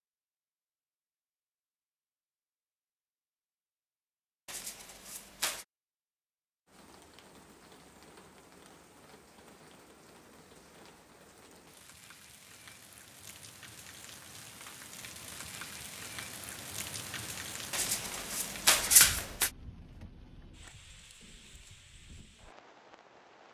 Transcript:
(no speech)